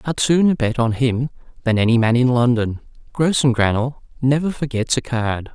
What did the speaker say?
I'd sooner bet on him than any man in London. Grossengrannel never forgets a card.